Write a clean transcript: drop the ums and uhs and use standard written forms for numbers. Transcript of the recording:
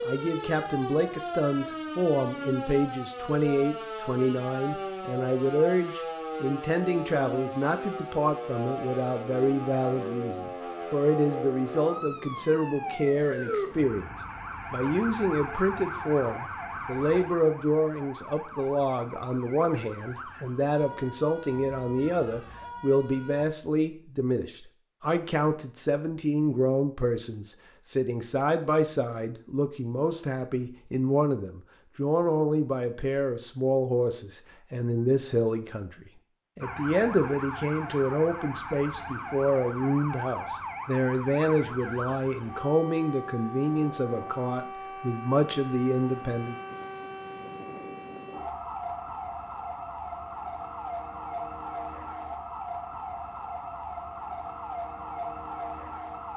I give Captain Blakiston's form in pages 28, 29, and I would urge intending travellers not to depart from it without very valid reason, for it is the result of considerable care and experience. By using a printed form, the labour of drawing up the log on the one hand, and that of consulting it on the other, will be vastly diminished. I counted 17 grown persons sitting side by side, looking most happy in one of them, drawn only by a pair of small horses, and in this hilly country. At the end of it he came to an open space before a ruined house. Their advantage would lie in combing the convenience of a cart with much of the independence